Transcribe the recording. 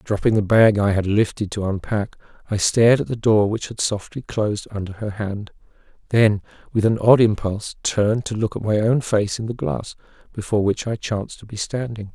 Dropping the bag I had lifted to unpack, I stared at the door which had softly closed under her hand. Then, with an odd impulse, turned to look at my own face in the glass, before which I chanced to be standing.